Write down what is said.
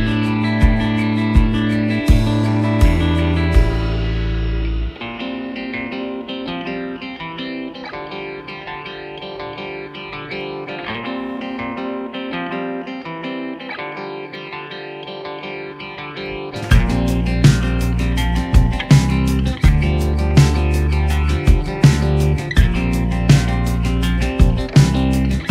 (no speech)